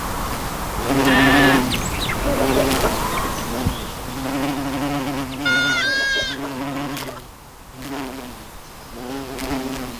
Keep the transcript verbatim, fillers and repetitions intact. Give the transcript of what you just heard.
(no speech)